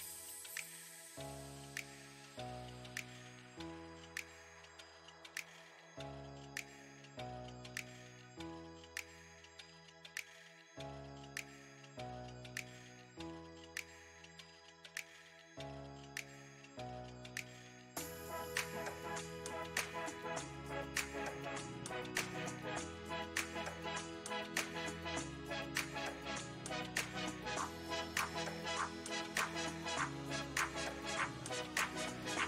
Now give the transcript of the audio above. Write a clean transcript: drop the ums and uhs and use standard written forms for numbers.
(no speech)